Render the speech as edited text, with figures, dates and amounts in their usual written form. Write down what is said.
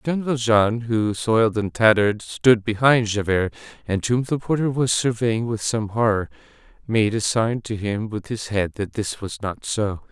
Jean Valjean, who, soiled and tattered, stood behind Javert, and whom the porter was surveying with some horror, made a sign to him with his head that this was not so.